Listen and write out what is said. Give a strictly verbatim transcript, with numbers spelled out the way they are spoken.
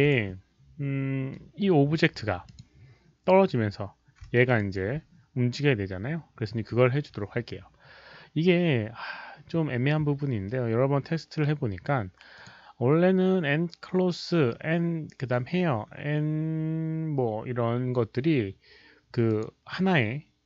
음, 이 오브젝트가 떨어지면서 얘가 이제 움직여야 되잖아요. 그래서 그걸 해주도록 할게요. 이게 좀 애매한 부분인데요. 여러 번 테스트를 해보니까 원래는 and close, and 그 다음 here, and 뭐 이런 것들이 그 하나의